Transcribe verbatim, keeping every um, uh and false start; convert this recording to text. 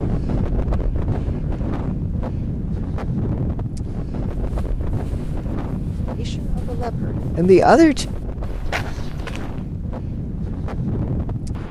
Of the leopard. And the other two